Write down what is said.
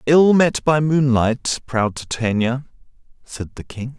"Ill met by moonlight, proud Titania," said the king.